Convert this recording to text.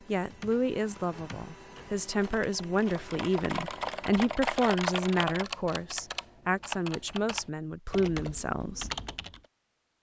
Yet Louis is lovable. His temper is wonderfully even, and he performs as a matter of course acts on which most men would plume themselves.